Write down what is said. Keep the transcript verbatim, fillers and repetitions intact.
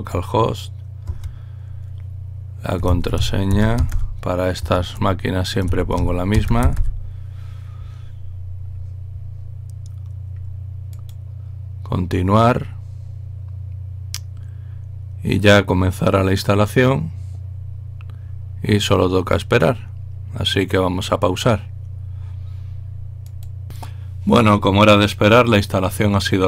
localhost. La contraseña para estas máquinas siempre pongo la misma. Continuar. Y ya comenzará la instalación. Y solo toca esperar. Así que vamos a pausar. Bueno, como era de esperar, la instalación ha sido